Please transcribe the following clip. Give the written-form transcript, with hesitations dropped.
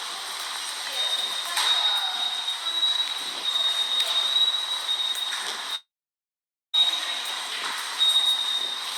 (no speech)